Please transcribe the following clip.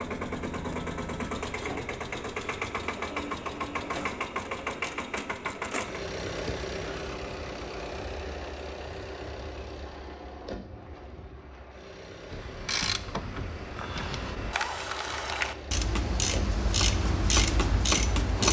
(no speech)